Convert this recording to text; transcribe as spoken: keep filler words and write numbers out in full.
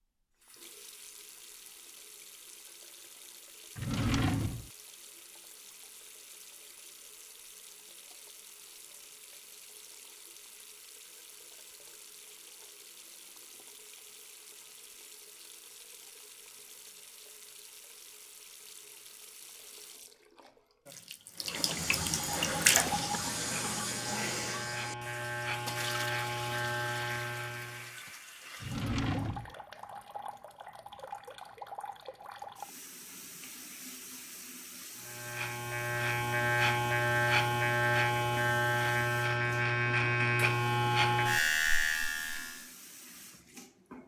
(no speech)